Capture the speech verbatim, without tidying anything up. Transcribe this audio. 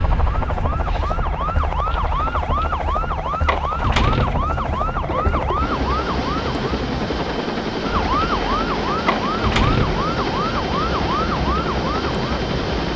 (no speech)